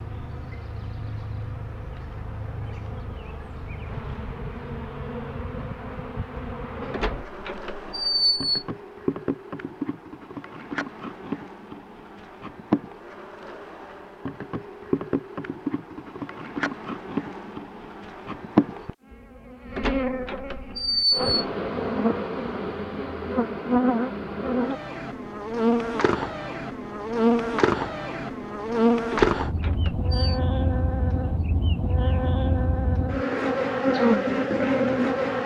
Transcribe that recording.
(no speech)